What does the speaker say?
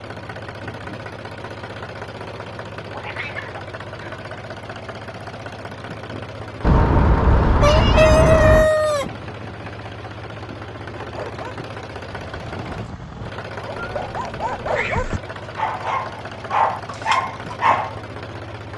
(no speech)